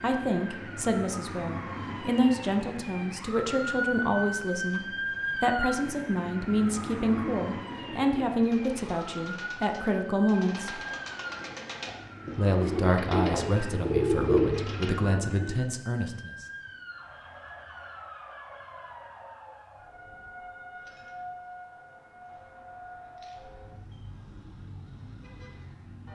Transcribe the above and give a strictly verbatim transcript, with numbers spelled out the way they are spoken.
"I think," said Missus Ware, in those gentle tones to which her children always listened, "that presence of mind means keeping cool and having your wits about you at critical moments." Layla's dark eyes rested on me for a moment with a glance of intense earnestness.